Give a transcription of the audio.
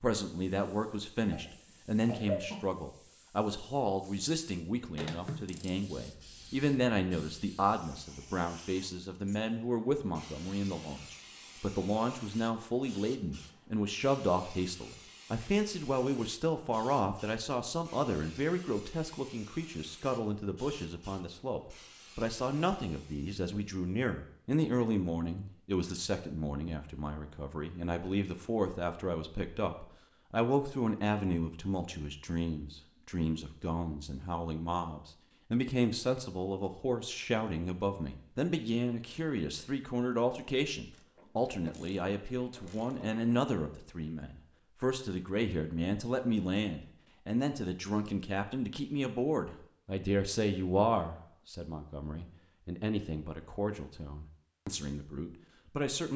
Presently that work was finished, and then came a struggle. I was hauled, resisting weakly enough, to the gangway. Even then I noticed the oddness of the brown faces of the men who were with Montgomery in the launch. But the launch was now fully laden, and was shoved off hastily. I fancied while we were still far off that I saw some other and very grotesque-looking creatures scuttle into the bushes upon the slope, but I saw nothing of these as we drew nearer. In the early morning—it was the second morning after my recovery, and I believe the fourth after I was picked up—I woke through an avenue of tumultuous dreams of guns and howling mobs, and became sensible of a hoarse shouting above me. Then began a curious three-cornered altercation. Alternately I appealed to one and another of the three men, first to the gray-haired man to let me land, and then to the drunken captain to keep me aboard. "I dare say you are," said Montgomery, in anything but a cordial tone, answering the brute, "but I certainly